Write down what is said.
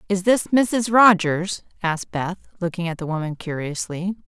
"Is this Mrs. Rogers?" asked Beth, looking at the woman curiously.